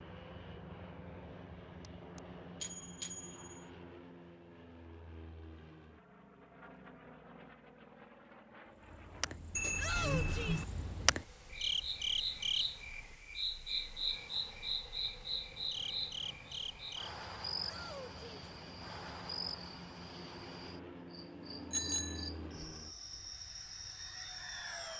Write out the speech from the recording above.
(no speech)